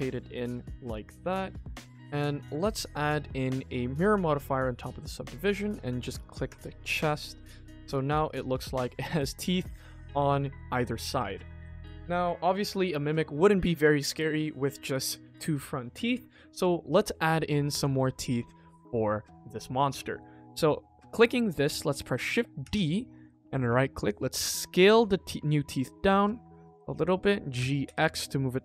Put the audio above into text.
rotate it in like that. And let's add in a mirror modifier on top of the subdivision and just click the chest. So now it looks like it has teeth on either side. Now, obviously, a mimic wouldn't be very scary with just 2 front teeth. So let's add in some more teeth for this monster. So clicking this, let's press Shift D and right click. Let's scale the new teeth down a little bit. GX to move it